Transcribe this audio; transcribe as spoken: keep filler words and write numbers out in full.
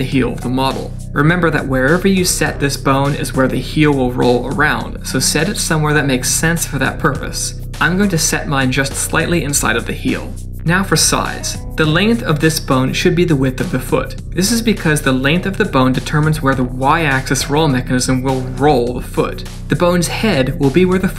the heel of the model. Remember that wherever you set this bone is where the heel will roll around, so set it somewhere that makes sense for that purpose. I'm going to set mine just slightly inside of the heel. Now for size. The length of this bone should be the width of the foot. This is because the length of the bone determines where the y-axis roll mechanism will roll the foot. The bone's head will be where the